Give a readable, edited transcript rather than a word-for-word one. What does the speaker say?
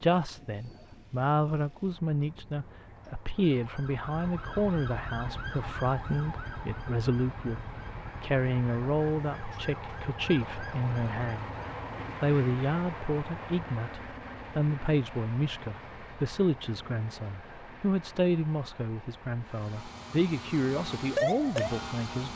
Just then Mávra Kuzmínichna appeared from behind the corner of the house with a frightened yet resolute look, carrying a rolled-up check kerchief in her hand. They were the yard porter Ignat and the page-boy Mishka, Vasilich's grandson, who had stayed in Moscow with his grandfather. The eager curiosity of all the bookmakers